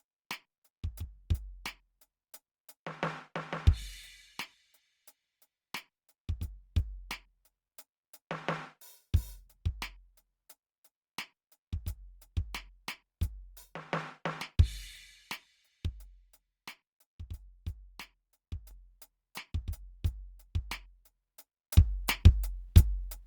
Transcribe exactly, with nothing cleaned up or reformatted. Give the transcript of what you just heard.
(no speech)